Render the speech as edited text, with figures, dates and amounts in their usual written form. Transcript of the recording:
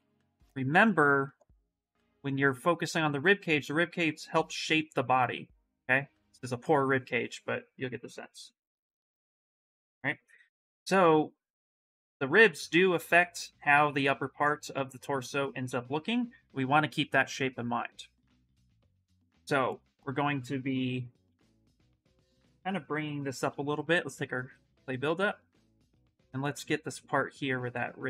remember, when you're focusing on the ribcage helps shape the body. Okay, this is a poor ribcage, but you'll get the sense. Right? So the ribs do affect how the upper part of the torso ends up looking. We want to keep that shape in mind. So we're going to be kind of bringing this up a little bit. Let's take our play build up. And let's get this part here where that rib